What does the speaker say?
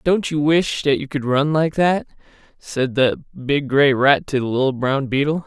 "Don't you wish that you could run like that?" said the big gray rat to the little brown beetle.